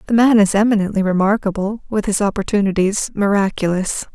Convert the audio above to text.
The man is eminently remarkable, with his opportunities miraculous.